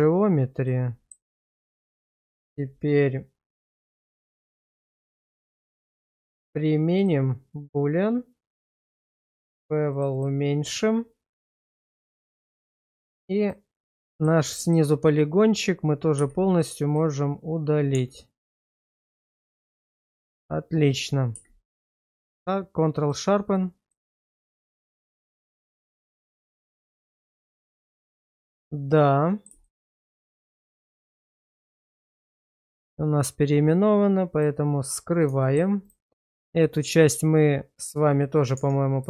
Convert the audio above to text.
Geometry. Теперь применим boolean. Bevel уменьшим. И наш снизу полигончик мы тоже полностью можем удалить. Отлично. Так, Ctrl Sharpen. Да. У нас переименовано, поэтому скрываем. Эту часть мы с вами тоже, по-моему,